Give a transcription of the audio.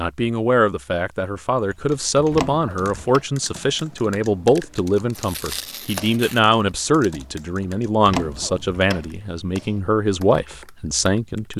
not being aware of the fact that her father could have settled upon her a fortune sufficient to enable both to live in comfort. He deemed it now an absurdity to dream any longer of such a vanity as making her his wife, and sank into